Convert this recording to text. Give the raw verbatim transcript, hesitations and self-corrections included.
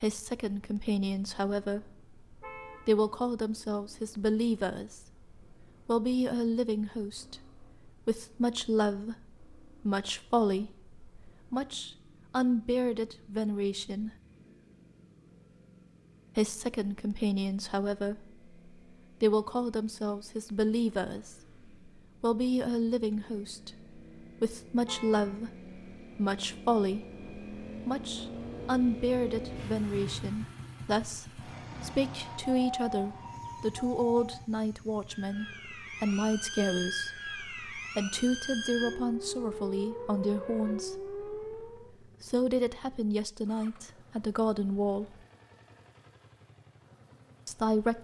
his second companions, however, they will call themselves his believers, will be a living host, with much love, much folly, much unbearded veneration. His second companions, however, they will call themselves his believers, will be a living host, with much love, much folly, much unbearded veneration. Thus spake to each other the two old night watchmen and might scarers, and tooted thereupon sorrowfully on their horns. So did it happen yesternight at the garden wall. Direct